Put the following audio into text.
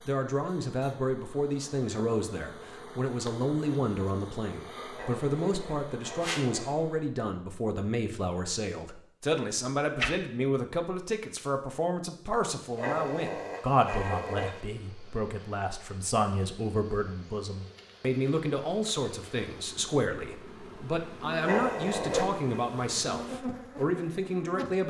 There are drawings of Avebury before these things arose there, when it was a lonely wonder on the plain. But for the most part, the destruction was already done before the Mayflower sailed. Suddenly somebody presented me with a couple of tickets for a performance of Parsifal, and I went. God will not let it be, broke at last from Sonia's overburdened bosom. Made me look into all sorts of things, squarely. But I am not used to talking about myself, or even thinking directly about